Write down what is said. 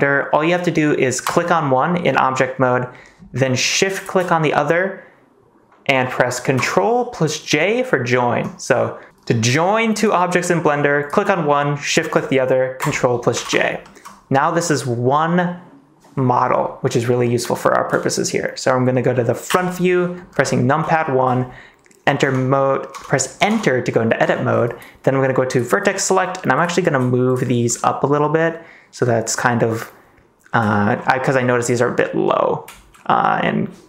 all you have to do is click on one in object mode, then shift click on the other, and press Control+J for join. So to join two objects in Blender, click on one, shift click the other, Control+J. Now this is one model, which is really useful for our purposes here. So I'm going to go to the front view, pressing numpad 1, enter mode, press enter to go into edit mode. Then I'm going to go to vertex select, and I'm actually going to move these up a little bit. So that's kind of, because I noticed these are a bit low and